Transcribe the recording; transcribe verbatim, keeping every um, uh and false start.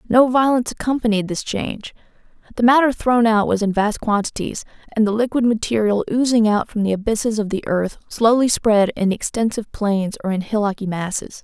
No violence accompanied this change. The matter thrown out was in vast quantities, and the liquid material oozing out from the abysses of the earth slowly spread in extensive plains or in hillocky masses.